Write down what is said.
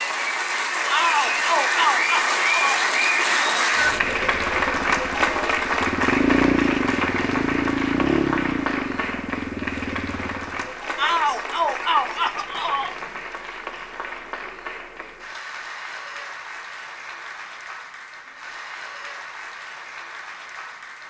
(no speech)